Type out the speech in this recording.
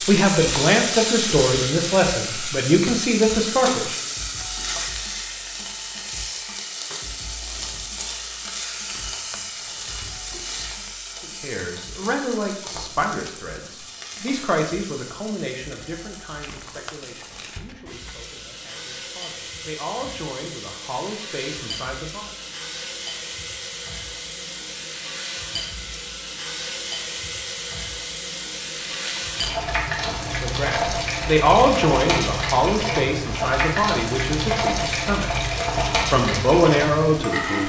We have but glanced at their stores in this lesson, but you can see that the starfish hairs, rather like spider's threads. These crises were the culmination of different kinds of speculation, usually spoken of as their causes. They all joined with a hollow space inside the body. The breast. They all joined with a hollow space inside the body, which is the creature's stomach. From the bow and arrow to the